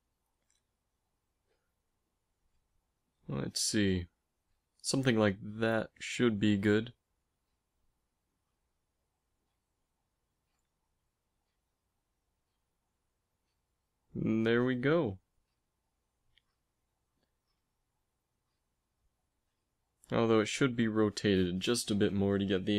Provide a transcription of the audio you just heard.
Let's see. Something like that should be good. And there we go. Although it should be rotated just a bit more to get the